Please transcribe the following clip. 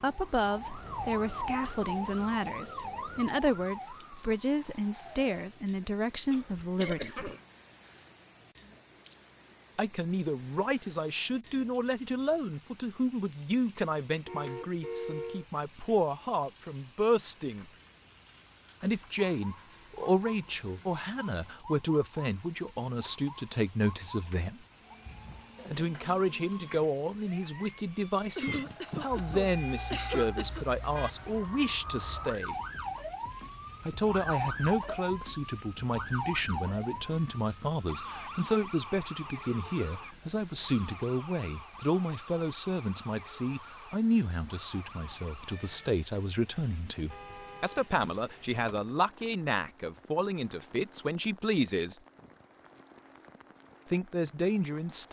Up above there were scaffoldings and ladders, in other words, bridges and stairs in the direction of liberty. I can neither write as I should do, nor let it alone, for to whom but you can I vent my griefs and keep my poor heart from bursting? And if Jane, or Rachel, or Hannah were to offend, would your honour stoop to take notice of them? And to encourage him to go on in his wicked devices? How then, Mrs. Jervis, could I ask or wish to stay? I told her I had no clothes suitable to my condition when I returned to my father's, and so it was better to begin here, as I was soon to go away, that all my fellow servants might see I knew how to suit myself to the state I was returning to. As for Pamela, she has a lucky knack of falling into fits when she pleases. Think there's danger in